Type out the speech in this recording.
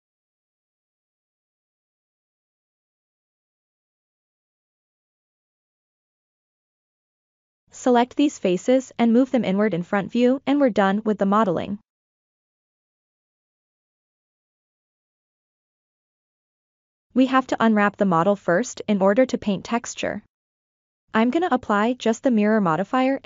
Select these faces and move them inward in front view, and we're done with the modeling. We have to unwrap the model first in order to paint texture. I'm gonna apply just the mirror modifier